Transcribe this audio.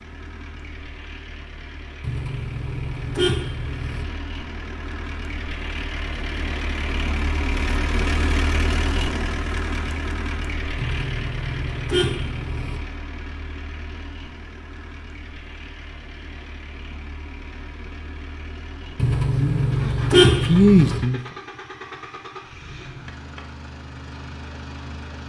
Jeez.